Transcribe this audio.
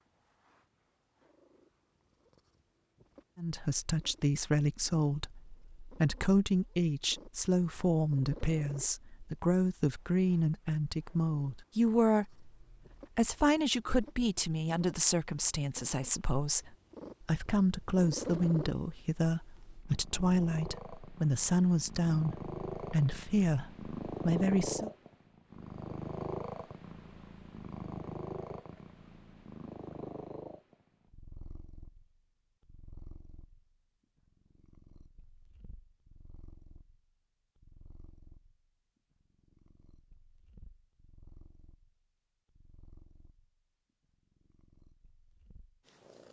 Hand has touched these relics old, and coating each, slow-formed appears the growth of green and antique mold. You were as fine as you could be to me under the circumstances, I suppose. I've come to close the window hither at twilight, when the sun was down, and fear my very soul.